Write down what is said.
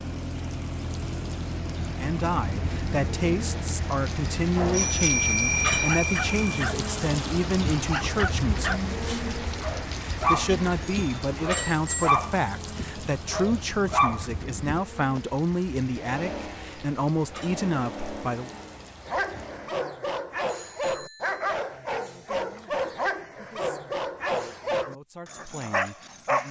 and I, that tastes are continually changing, and that the changes extend even into church music. This should not be, but it accounts for the fact that true church music is now found only in the attic and almost eaten up by the... Mozart's playing,